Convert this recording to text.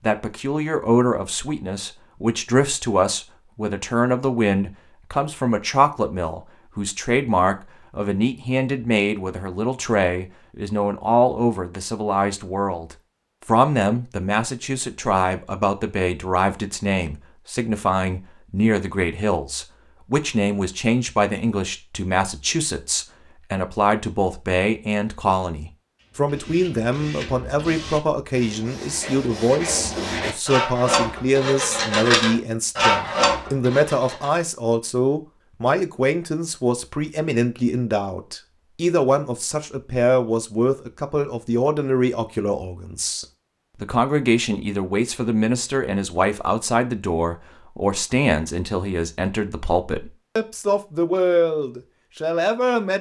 that peculiar odor of sweetness which drifts to us with a turn of the wind comes from a chocolate mill whose trademark of a neat-handed maid with her little tray is known all over the civilized world. From them, the Massachusetts tribe about the bay derived its name, signifying near the great hills, which name was changed by the English to Massachusetts and applied to both bay and colony. From between them, upon every proper occasion, issued a voice of surpassing clearness, melody, and strength. In the matter of eyes also, my acquaintance was preeminently endowed. Either one of such a pair was worth a couple of the ordinary ocular organs. The congregation either waits for the minister and his wife outside the door, or stands until he has entered the pulpit. Lips of the world shall ever